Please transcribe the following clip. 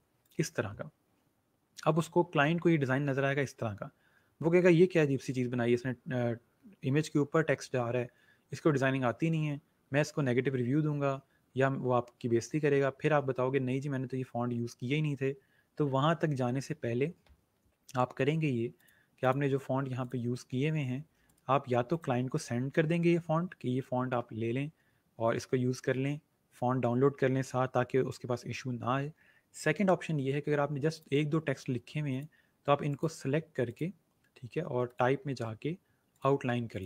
इस तरह का। अब उसको क्लाइंट को ये डिज़ाइन नज़र आएगा इस तरह का, वो कहेगा ये क्या अजीब सी चीज़ बनाई है इसने, इमेज के ऊपर टेक्स्ट जा रहा है, इसको डिज़ाइनिंग आती नहीं है, मैं इसको नेगेटिव रिव्यू दूंगा या वो आपकी बेइज्जती करेगा। फिर आप बताओगे नहीं जी मैंने तो ये फ़ॉन्ट यूज़ किए ही नहीं थे। तो वहाँ तक जाने से पहले आप करेंगे ये कि आपने जो फ़ॉन्ट यहाँ पे यूज़ किए हुए हैं आप या तो क्लाइंट को सेंड कर देंगे ये फ़ॉन्ट कि ये फ़ॉन्ट आप ले लें और इसको यूज़ कर लें, फ़ॉन्ट डाउनलोड कर लें साथ, ताकि उसके पास इशू ना आए। सेकंड ऑप्शन ये है कि अगर आपने जस्ट 1-2 टेक्स्ट लिखे हुए हैं तो आप इनको सेलेक्ट करके, ठीक है, और टाइप में जाके आउटलाइन कर लें।